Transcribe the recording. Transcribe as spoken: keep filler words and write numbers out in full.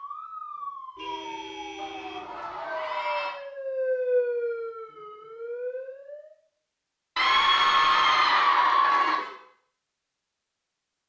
(no speech)